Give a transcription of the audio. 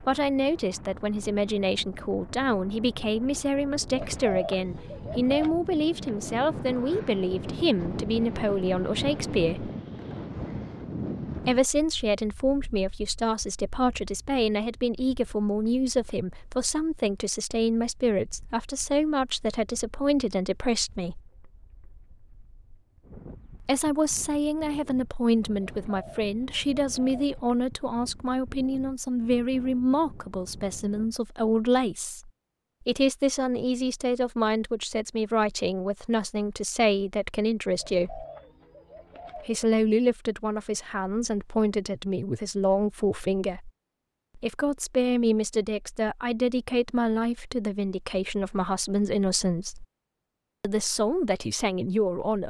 but I noticed that when his imagination cooled down, he became Miserrimus Dexter again. He no more believed himself than we believed him to be Napoleon or Shakespeare. Ever since she had informed me of Eustace's departure to Spain, I had been eager for more news of him, for something to sustain my spirits, after so much that had disappointed and depressed me. As I was saying, I have an appointment with my friend. She does me the honour to ask my opinion on some very remarkable specimens of old lace. It is this uneasy state of mind which sets me writing, with nothing to say that can interest you. He slowly lifted one of his hands and pointed at me with his long forefinger. If God spare me, Mr. Dexter, I dedicate my life to the vindication of my husband's innocence. The song that he sang in your honour